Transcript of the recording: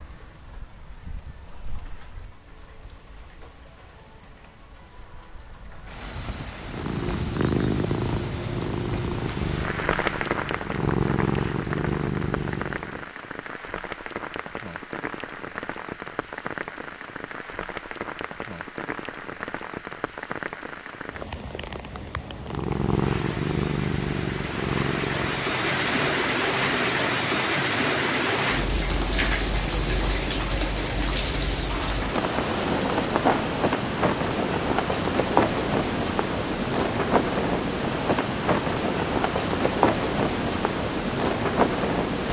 (no speech)